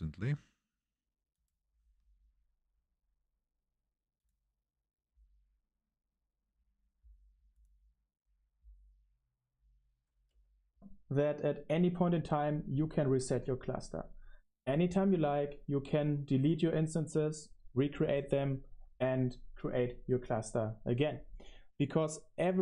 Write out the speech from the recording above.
instantly. That at any point in time you can reset your cluster. Anytime you like, you can delete your instances, recreate them, and create your cluster again. Because every